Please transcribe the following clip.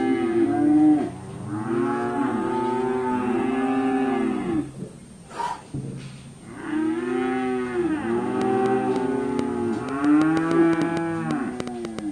(no speech)